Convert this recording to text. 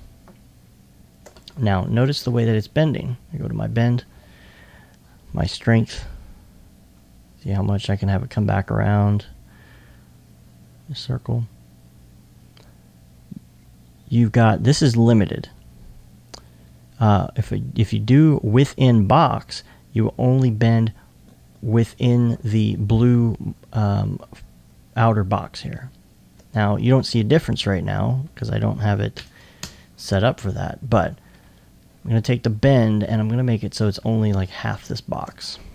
Now, notice the way that it's bending. I go to my bend, my strength. See how much I can have it come back around the circle. You've got, this is limited. If you do within box, you will only bend within the blue outer box here. Now, you don't see a difference right now because I don't have it set up for that, but I'm going to take the bend and I'm going to make it so it's only like half this box.